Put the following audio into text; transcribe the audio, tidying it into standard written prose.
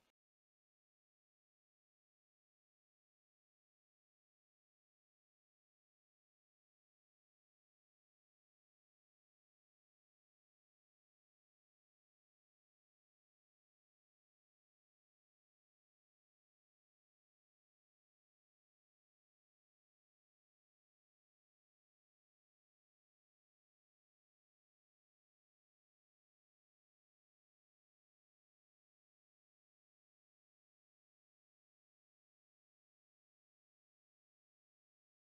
(no speech)